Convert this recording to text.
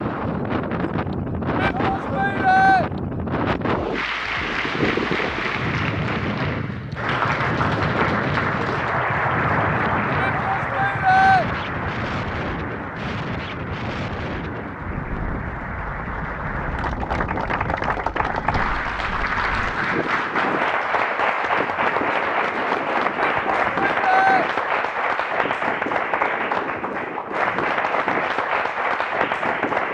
(no speech)